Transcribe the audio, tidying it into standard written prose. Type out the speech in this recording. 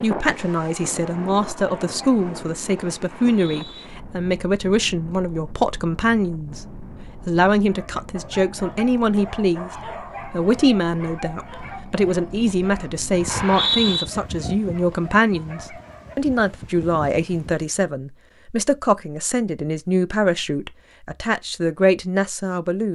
You patronise, he said, a master of the schools for the sake of his buffoonery, and make a rhetorician one of your pot companions, allowing him to cut his jokes on anyone he pleased. A witty man, no doubt, but it was an easy matter to say smart things of such as you and your companions. 29th of July, 1837, Mr. Cocking ascended in his new parachute, attached to the great Nassau balloon.